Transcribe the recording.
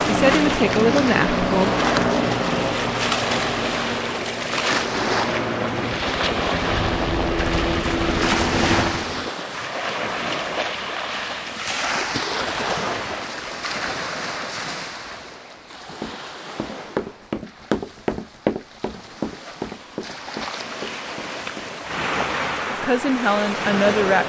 He said he would take a little nap and go home. Cousin Helen, another rat